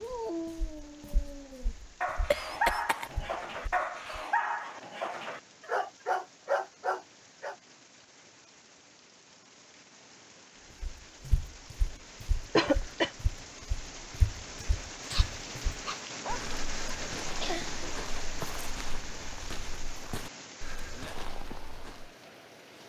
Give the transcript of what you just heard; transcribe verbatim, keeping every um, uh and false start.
(no speech)